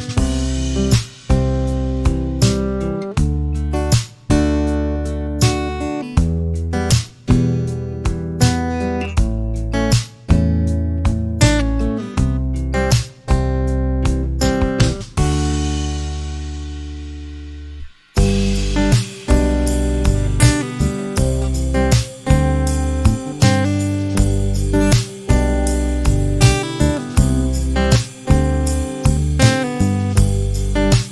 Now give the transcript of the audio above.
(no speech)